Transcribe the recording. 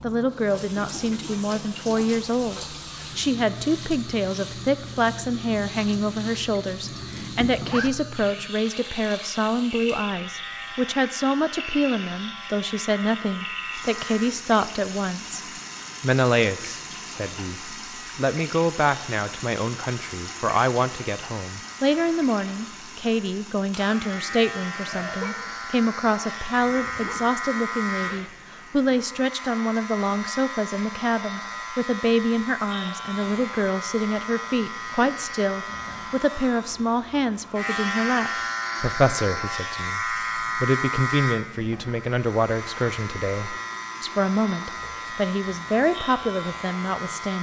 The little girl did not seem to be more than 4 years old. She had 2 pigtails of thick flaxen hair hanging over her shoulders, and at Katie's approach raised a pair of solemn blue eyes, which had so much appeal in them, though she said nothing, that Katie stopped at once. "Menelaus," said he, "let me go back now to my own country, for I want to get home." Later in the morning, Katie, going down to her stateroom for something, came across a pallid, exhausted-looking lady who lay stretched on one of the long sofas in the cabin, with a baby in her arms and a little girl sitting at her feet, quite still, with a pair of small hands folded in her lap. "Professor," he said to me, "would it be convenient for you to make an underwater excursion today?" For a moment, but he was very popular with them notwithstanding.